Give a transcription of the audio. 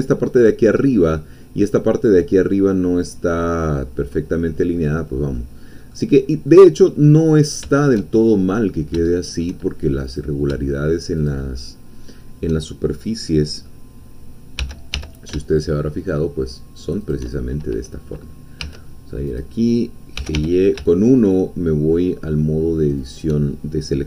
esta parte de aquí arriba y esta parte de aquí arriba no está perfectamente alineada, pues vamos. Así que de hecho no está del todo mal que quede así, porque las irregularidades en las superficies, si ustedes se habrán fijado, pues son precisamente de esta forma. Vamos a ir aquí, con 1 me voy al modo de edición de selección.